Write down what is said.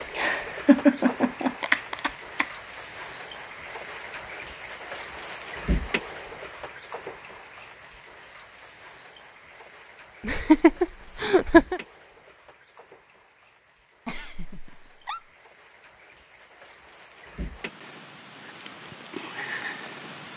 (no speech)